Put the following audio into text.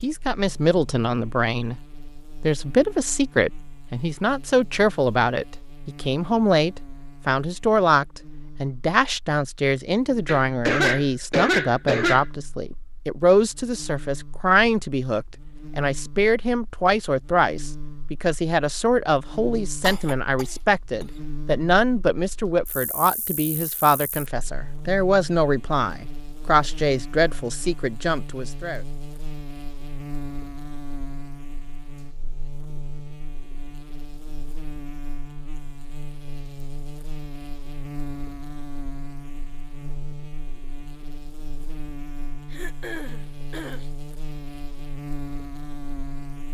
He's got Miss Middleton on the brain. There's a bit of a secret, and he's not so cheerful about it. He came home late, found his door locked, and dashed downstairs into the drawing room where he snuggled up and dropped asleep. It rose to the surface, crying to be hooked, and I spared him twice or thrice, because he had a sort of holy sentiment I respected, that none but Mr. Whitford ought to be his father-confessor. There was no reply. Crossjay's dreadful secret jumped to his throat.